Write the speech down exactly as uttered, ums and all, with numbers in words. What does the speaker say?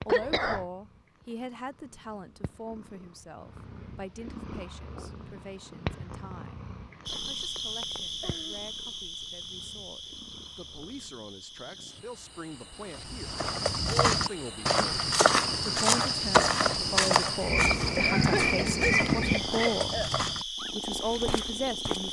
Although poor, he had had the talent to form for himself, by dint of patience, privations, and time, a precious collection of rare copies of every sort. The police are on his tracks. They'll spring the plant here. The whole thing will be good. The point returned to follow the cause, to hunt up cases of what he bore, which was all that he possessed in his